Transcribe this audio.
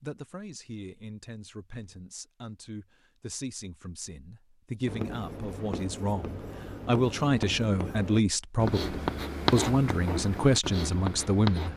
that the phrase here intends repentance unto the ceasing from sin, the giving up of what is wrong. I will try to show, at least probably, caused wonderings and questions amongst the women.